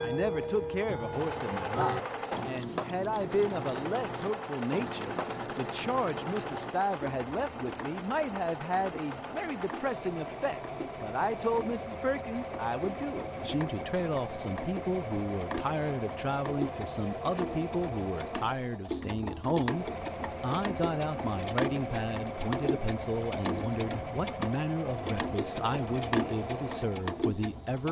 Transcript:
I never took care of a horse in my life, and had I been of a less hopeful nature, the charge Mr. Stiver had left with me might have had a very depressing effect. But I told Mrs. Perkins I would do it. To trade off some people who were tired of traveling for some other people who were tired of staying at home, I got out my writing pad, pointed a pencil, and wondered what manner of breakfast I would be able to serve for the ever